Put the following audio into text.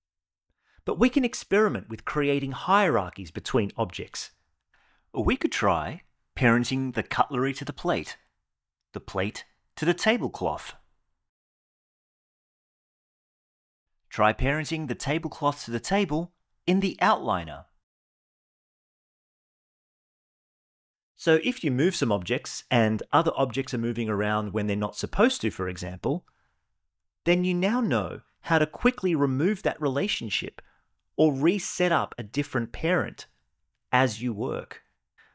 But we can experiment with creating hierarchies between objects. We could try parenting the cutlery to the plate to the tablecloth. Try parenting the tablecloth to the table in the outliner. So if you move some objects and other objects are moving around when they're not supposed to, for example, then you now know how to quickly remove that relationship or reset up a different parent as you work.